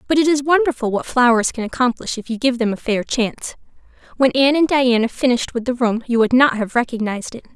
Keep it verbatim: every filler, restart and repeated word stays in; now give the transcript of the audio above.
But it is wonderful what flowers can accomplish if you give them a fair chance. When Anne and Diana finished with the room, you would not have recognized it.